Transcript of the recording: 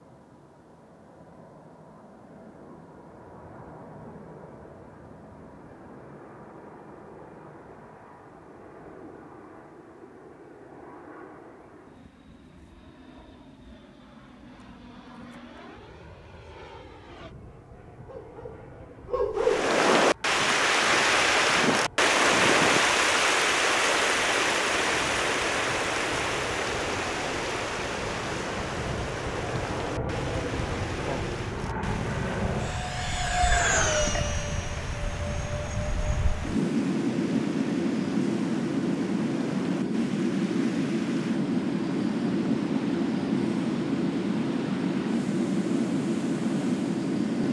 (no speech)